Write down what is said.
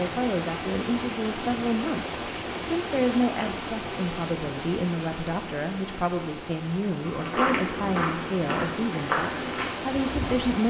follows after an interval of several months, since there is no abstract improbability in the Lepidoptera, which probably stand nearly or quite as high in the scale as these insects, having sufficient